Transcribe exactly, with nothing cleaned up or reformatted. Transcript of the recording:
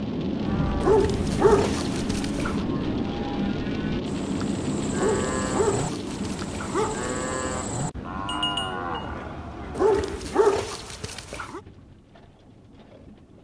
(no speech)